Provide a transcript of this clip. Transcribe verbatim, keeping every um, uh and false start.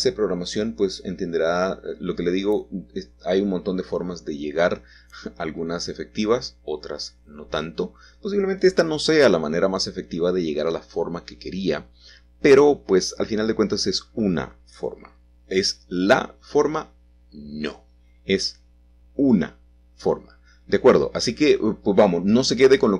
de programación, pues entenderá lo que le digo. Hay un montón de formas de llegar, algunas efectivas, otras no tanto. Posiblemente esta no sea la manera más efectiva de llegar a la forma que quería, pero pues al final de cuentas es una forma. ¿Es la forma? No, es una forma. De acuerdo, así que pues vamos, no se quede con lo